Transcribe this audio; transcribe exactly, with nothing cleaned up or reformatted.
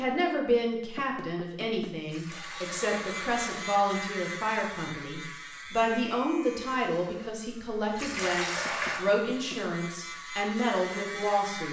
had never been captain of anything except the Crescent Volunteer Fire Company, but he owned the title because he collected rents, wrote insurance, and meddled with lawsuits.